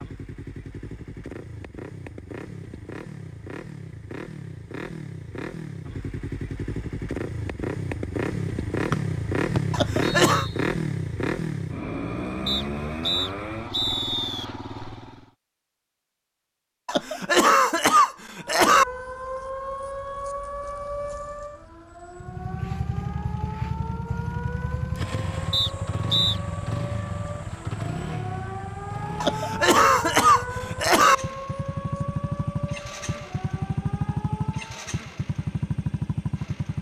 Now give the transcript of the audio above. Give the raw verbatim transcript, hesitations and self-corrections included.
(no speech)